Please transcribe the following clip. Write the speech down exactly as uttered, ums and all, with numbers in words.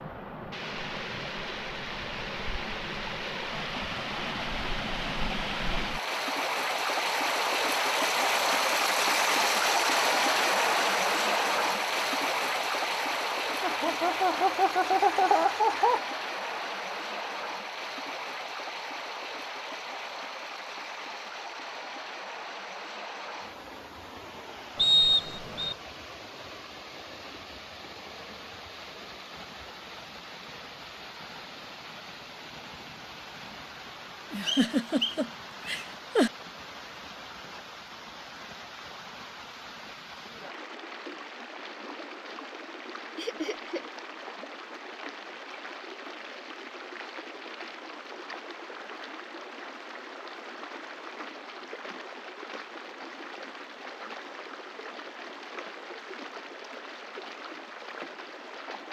(no speech)